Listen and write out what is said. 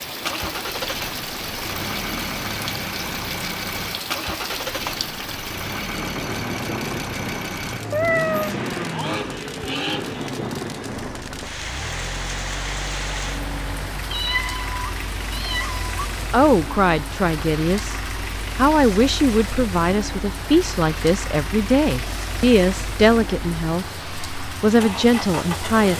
"Oh," cried Trigetius, "how I wish you would provide us with a feast like this every day." Dias, delicate in health, was of a gentle and pious